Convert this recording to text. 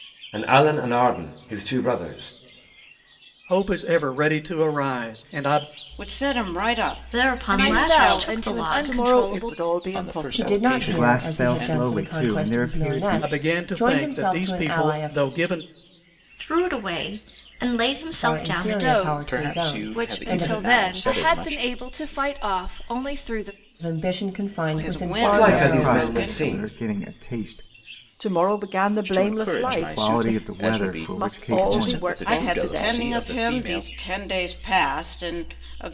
and Alan and Arden, his 2 brothers. Hope is ever ready to arise, and which set him right up. Thereupon Lazarus took the log. Tomorrow it would all be impossible. He did not hear as he advanced to the conquest of Lyonesse. I began to think that these people, though given, threw it away and laid himself down to doze, which until then had been able to fight off only through the ambition confined within getting a taste. Tomorrow began the blameless life. Quality of the weather for which I had the tending of him these 10 days past, and a